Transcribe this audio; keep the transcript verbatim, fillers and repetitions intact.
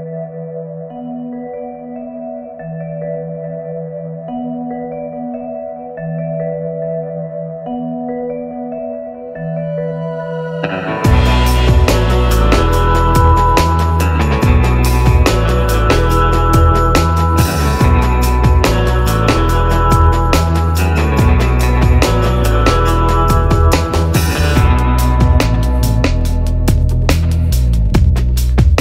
(no speech)